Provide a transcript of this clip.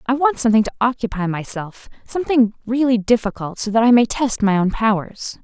I want something to occupy myself, something really difficult so that I may test my own powers.